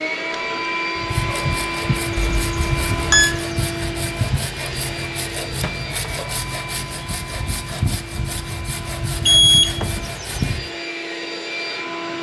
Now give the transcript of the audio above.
(no speech)